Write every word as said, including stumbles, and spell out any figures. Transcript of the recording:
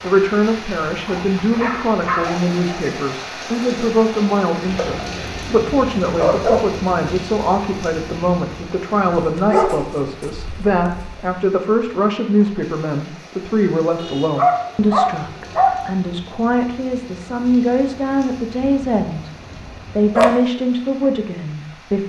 The return of Parrish had been duly chronicled in the newspapers, and had provoked a mild interest. But fortunately, the public mind was so occupied at the moment with the trial of a nightclub hostess that, after the first rush of newspapermen, the three were left alone. Thunderstruck, and as quietly as the sun goes down at the day's end, they vanished into the wood again.